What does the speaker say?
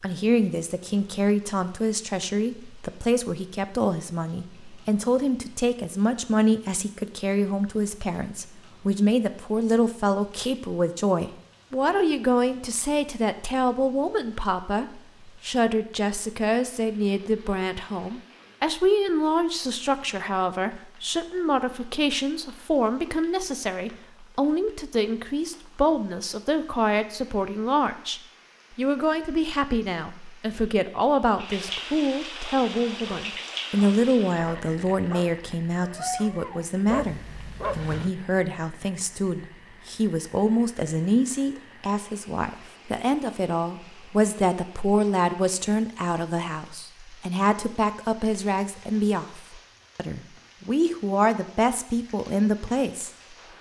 On hearing this, the king carried Tom to his treasury, the place where he kept all his money, and told him to take as much money as he could carry home to his parents, which made the poor little fellow caper with joy. "What are you going to say to that terrible woman, Papa?" shuddered Jessica as they neared the Brant home. "As we enlarge the structure, however, certain modifications of form become necessary, owing to the increased boldness of the required supporting arch. You are going to be happy now, and forget all about this cruel, terrible woman." In a little while, the Lord Mayor came out to see what was the matter, and when he heard how things stood, he was almost as uneasy as his wife. The end of it all was that the poor lad was turned out of the house, and had to pack up his rags and be off. We who are the best people in the place,